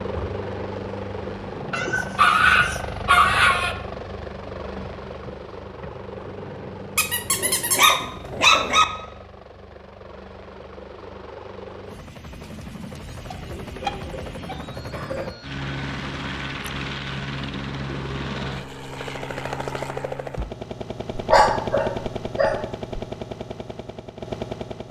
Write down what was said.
(no speech)